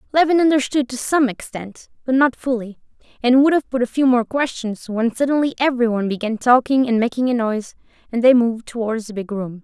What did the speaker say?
Levin understood to some extent, but not fully, and would have put a few more questions when suddenly everyone began talking and making a noise, and they moved towards the big room.